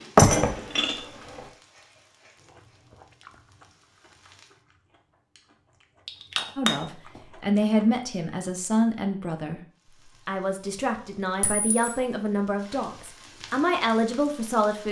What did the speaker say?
And they had met him as a son and brother. I was distracted now by the yelping of a number of dogs. Am I eligible for solid food?